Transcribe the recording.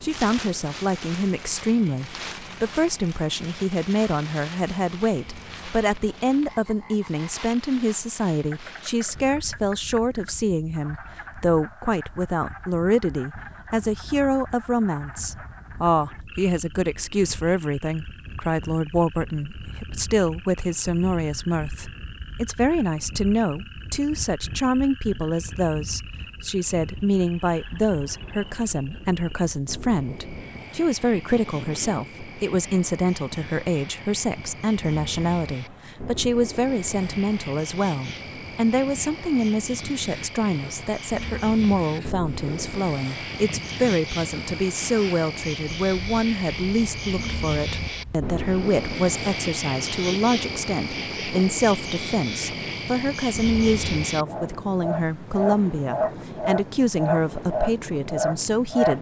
She found herself liking him extremely. The first impression he had made on her had had weight, but at the end of an evening spent in his society she scarce fell short of seeing him, though quite without luridity, as a hero of romance. "Ah, he has a good excuse for everything," cried Lord Warburton, still with his sonorous mirth. "It's very nice to know two such charming people as those," she said, meaning by those her cousin and her cousin's friend. She was very critical herself. It was incidental to her age, her sex, and her nationality, but she was very sentimental as well, and there was something in Mrs. Touchette's dryness that set her own moral fountains flowing. "It's very pleasant to be so well treated where one had least looked for it." Said that her wit was exercised to a large extent in self-defence, for her cousin amused himself with calling her Columbia, and accusing her of a patriotism so heated